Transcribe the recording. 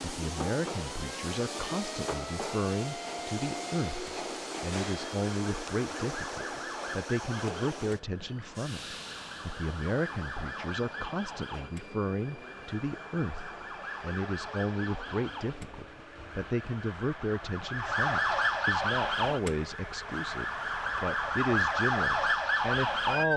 The American preachers are constantly referring to the earth, and it is only with great difficulty that they can divert their attention from it. But the American preachers are constantly referring to the earth, and it is only with great difficulty that they can divert their attention from it. It is not always exclusive, but it is general, and if all